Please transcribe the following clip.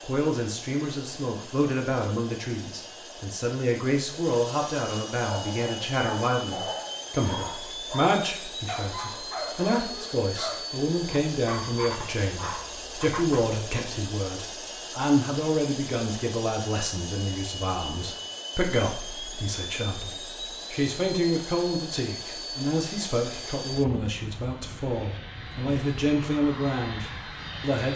Coils and streamers of smoke floated about among the trees, and suddenly a gray squirrel hopped out on a bough and began to chatter wildly. "Come hither, Madge!" he shouted. And at its voice a woman came down from the upper chamber. Geoffrey Ward had kept his word, and had already begun to give the lad lessons in the use of arms. "Quick, girl," he said sharply. "She is fainting with cold and fatigue." And as he spoke he caught the woman as she was about to fall, and laid her gently on the ground, with her head